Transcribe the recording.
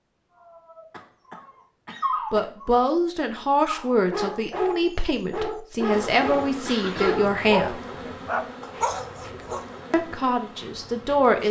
But bold and harsh words are the only payment she has ever received at your hand. Cottages, the door